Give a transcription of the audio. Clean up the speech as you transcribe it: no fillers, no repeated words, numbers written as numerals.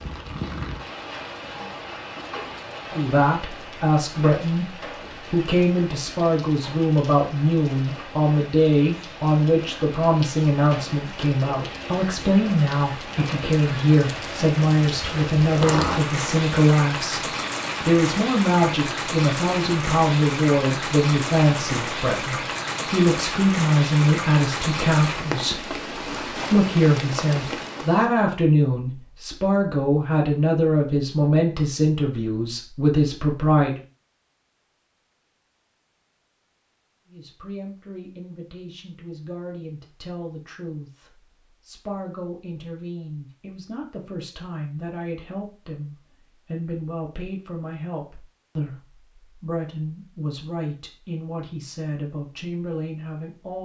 "That?" asked Breton, who came into Spargo's room about noon on the day on which the promising announcement came out. "I'll explain now, if you care to hear," said Myers with another of his cynical laughs. "There is more magic in a £1,000 reward than you fancy, Breton." He looked scrutinizingly at his two captors. "Look here," he said. That afternoon Spargo had another of his momentous interviews with his proprietor. His peremptory invitation to his guardian to tell the truth. Spargo intervened. "It was not the first time that I had helped him and been well paid for my help. Breton was right in what he said about Chamberlain having all